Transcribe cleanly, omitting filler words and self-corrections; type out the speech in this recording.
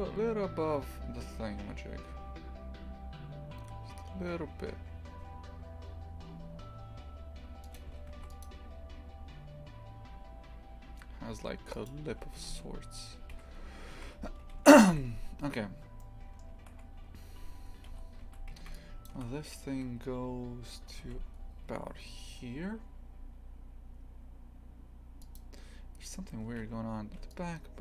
We're above the thingamajig. Just a little bit. Has like a lip of sorts. Okay. Well, this thing goes to about here. There's something weird going on at the back.